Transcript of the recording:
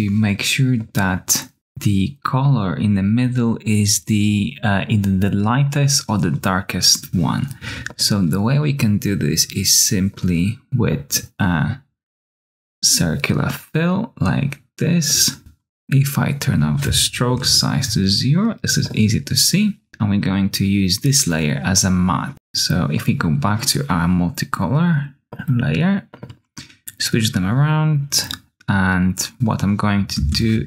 make sure that the color in the middle is either the lightest or the darkest one. So the way we can do this is simply with circular fill like this. If I turn off the stroke size to 0, this is easy to see. And we're going to use this layer as a matte. So if we go back to our multicolor layer, switch them around, and what I'm going to do